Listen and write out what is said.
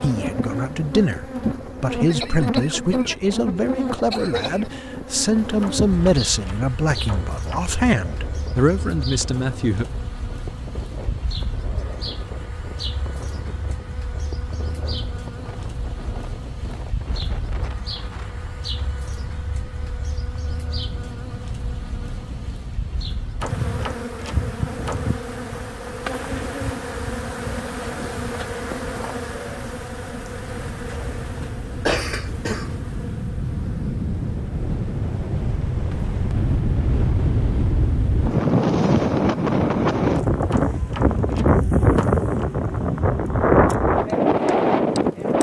he had gone out to dinner, but his prentice, which is a very clever lad, sent him some medicine in a blacking bottle offhand. The Reverend Mr. Matthew...